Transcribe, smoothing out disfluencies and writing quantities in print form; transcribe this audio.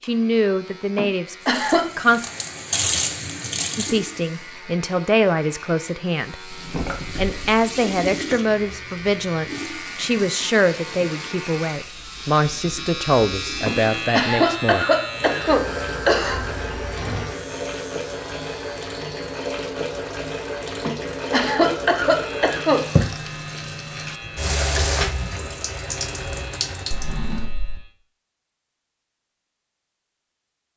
She knew that the natives constantly feasting until daylight is close at hand, and as they had extra motives for vigilance, she was sure that they would keep awake. My sister told us about that next night.